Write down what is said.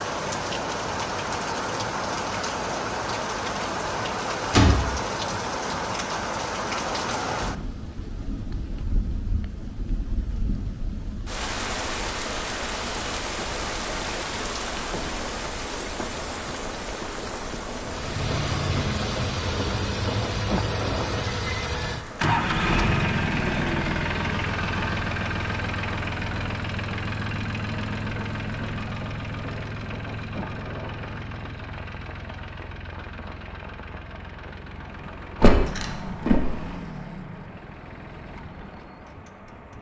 (no speech)